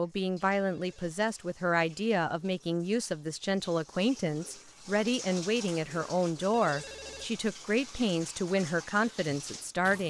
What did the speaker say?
being violently possessed with her idea of making use of this gentle acquaintance, ready and waiting at her own door. She took great pains to win her confidence at starting.